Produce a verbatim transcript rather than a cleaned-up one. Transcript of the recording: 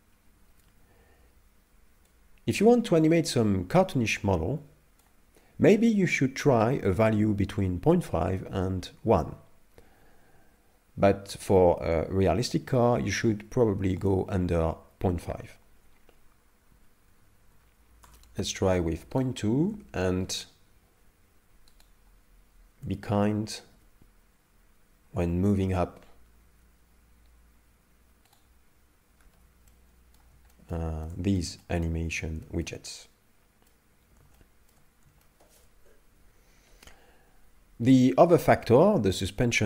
If you want to animate some cartoonish model, maybe you should try a value between zero point five and one. But for a realistic car, you should probably go under zero point five. Let's try with zero point two and be kind when moving up uh, these animation widgets. The other factor, the suspension